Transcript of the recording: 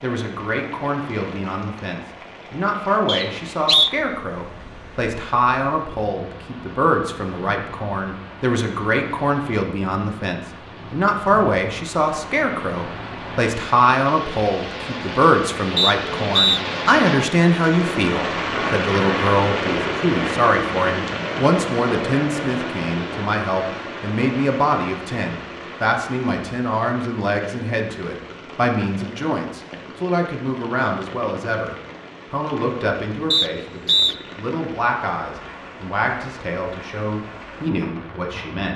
There was a great cornfield beyond the fence, and not far away she saw a scarecrow placed high on a pole to keep the birds from the ripe corn. There was a great cornfield beyond the fence, and not far away she saw a scarecrow placed high on a pole to keep the birds from the ripe corn. "I understand how you feel," said the little girl, who was truly sorry for him. "Once more the tinsmith came to my help and made me a body of tin, fastening my tin arms and legs and head to it by means of joints, so that I could move around as well as ever." Homer looked up into her face with his little black eyes and wagged his tail to show he knew what she meant.